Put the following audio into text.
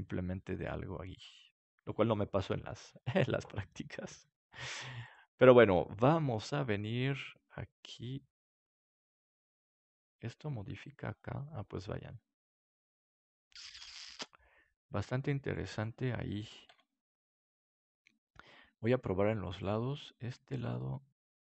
simplemente de algo ahí, lo cual no me pasó en las prácticas. Pero bueno, vamos a venir aquí. ¿Esto modifica acá? Pues vayan. Bastante interesante ahí. Voy a probar en los lados. Este lado